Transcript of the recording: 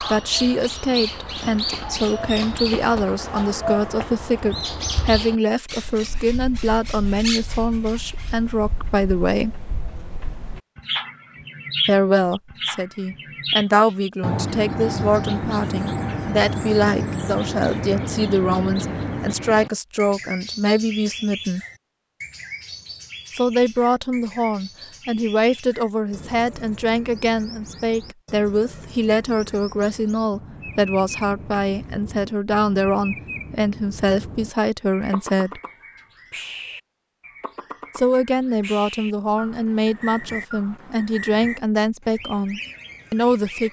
But she escaped, and so came to the others on the skirts of the thicket, having left of her skin and blood on many a thorn bush and rock by the way. "Farewell," said he, "and thou, Wiglund, take this sword in parting, that belike thou shalt yet see the Romans, and strike a stroke, and maybe be smitten." So they brought him the horn, and he waved it over his head and drank again and spake. Therewith he led her to a grassy knoll that was hard by, and set her down thereon, and himself beside her, and said. So again they brought him the horn and made much of him, and he drank and then spake on. "I know the thick